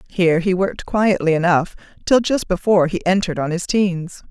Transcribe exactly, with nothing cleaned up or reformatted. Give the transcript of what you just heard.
Here he worked quietly enough till just before he entered on his teens.